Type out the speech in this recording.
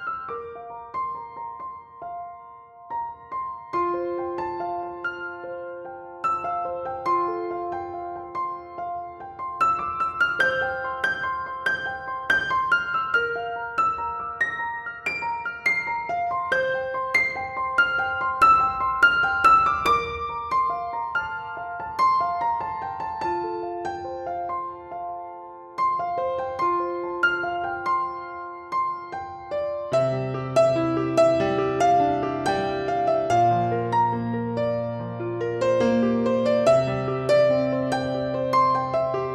(no speech)